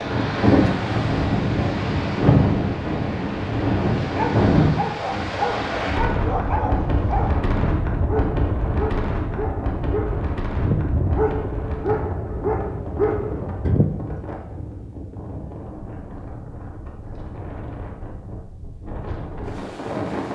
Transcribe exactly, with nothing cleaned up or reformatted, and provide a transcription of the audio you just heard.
(no speech)